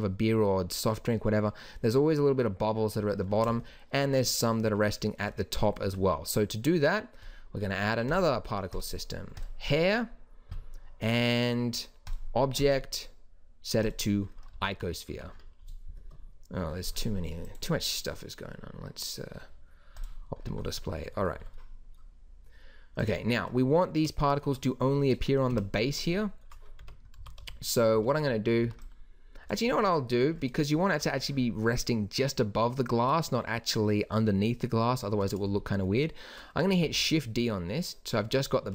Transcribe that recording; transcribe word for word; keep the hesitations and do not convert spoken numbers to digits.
a beer or soft drink, whatever, there's always a little bit of bubbles that are at the bottom, and there's some that are resting at the top as well. So to do that, we're going to add another particle system, hair, and object, set it to icosphere. Oh, there's too many, too much stuff is going on. Let's uh, optimal display. All right. Okay, now we want these particles to only appear on the base here. So what I'm going to do, actually, you know what I'll do? Because you want it to actually be resting just above the glass, not actually underneath the glass. Otherwise, it will look kind of weird. I'm going to hit Shift D on this. So I've just got the